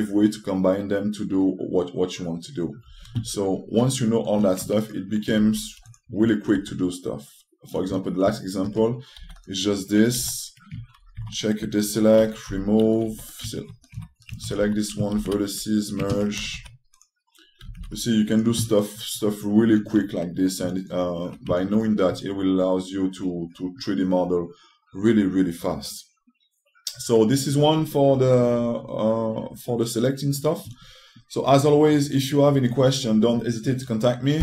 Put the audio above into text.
way to combine them to do what you want to do. So once you know all that stuff, it becomes really quick to do stuff. For example, the last example is just this. Check this, select, remove, select this one, vertices, merge. You see, you can do stuff really quick like this, and by knowing that, it will allow you to 3D model really fast. So this is one for the selecting stuff. So as always, if you have any question, don't hesitate to contact me.